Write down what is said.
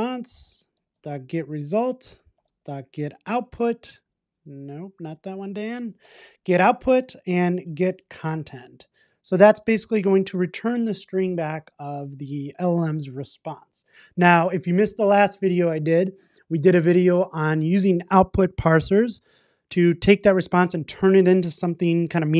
response.get result.get output. Nope, not that one, Dan. Get output and get content. So that's basically going to return the string back of the LLM's response. Now, if you missed the last video we did a video on using output parsers to take that response and turn it into something kind of